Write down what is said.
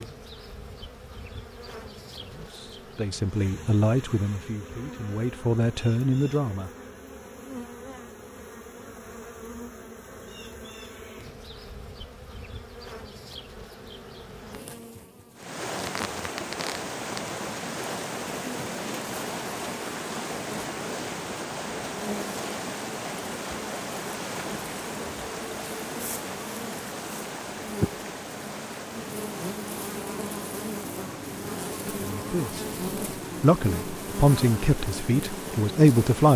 They simply alight within a few feet and wait for their turn in the drama. Luckily, Ponting kept his feet and was able to fly